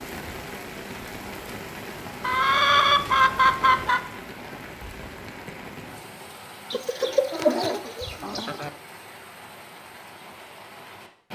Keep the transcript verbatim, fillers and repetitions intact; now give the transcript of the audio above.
(no speech)